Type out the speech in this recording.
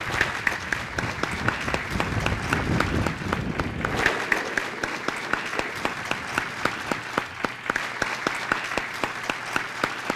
(no speech)